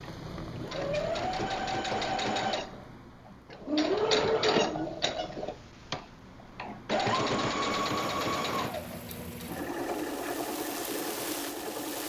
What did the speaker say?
(no speech)